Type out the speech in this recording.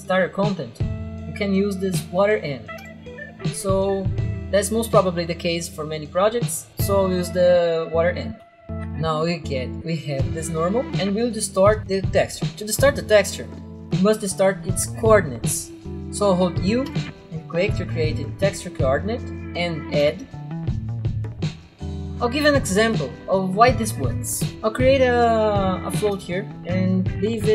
starter content, you can use this water in. So that's most probably the case for many projects, so I'll use the water in. Now we have this normal, and we'll distort the texture. To distort the texture, we must distort its coordinates. So I'll hold U and click to create a texture coordinate and add. I'll give an example of why this works. I'll create a float here and leave it